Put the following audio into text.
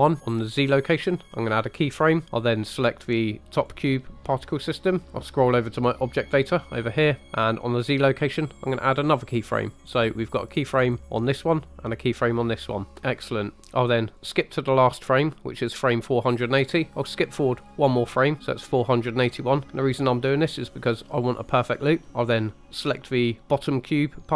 on the Z location. I'm going to add a keyframe. I'll then select the top cube particle system. I'll scroll over to my object data over here, and on the Z location I'm going to add another keyframe. So we've got a keyframe on this one and a keyframe on this one. Excellent. I'll then skip to the last frame, which is frame 480. I'll skip forward one more frame, so that's 481. And the reason I'm doing this is because I want a perfect loop. I'll then select the bottom cube